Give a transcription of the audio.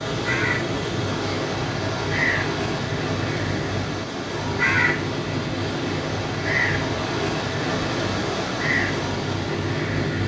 (no speech)